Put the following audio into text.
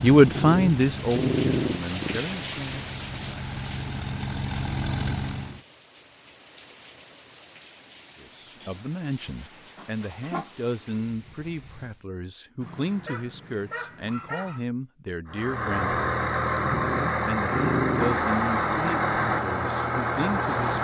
You would find this old gentleman very of the mansion, and the half-dozen pretty prattlers who cling to his skirts and call him their dear grandfather, and the half-dozen pretty prattlers who cling to his